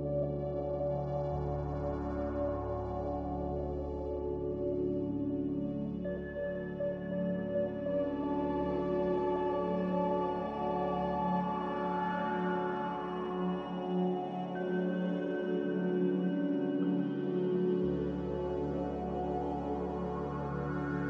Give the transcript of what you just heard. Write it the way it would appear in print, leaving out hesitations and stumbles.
(no speech)